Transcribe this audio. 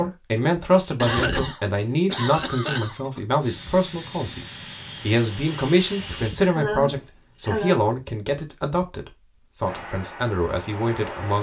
a man trusted by the emperor, and I need not concern myself about his personal qualities. He has been commissioned to consider my Hello. project, so he Hello. alone can get it adopted, thought Prince Andrew as he waited among